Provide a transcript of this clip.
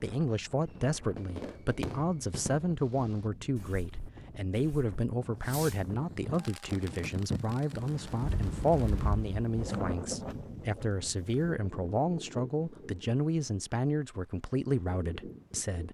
The English fought desperately, but the odds of 7-1 were too great, and they would have been overpowered had not the other two divisions arrived on the spot and fallen upon the enemy's flanks. After a severe and prolonged struggle, the Genoese and Spaniards were completely routed. Said,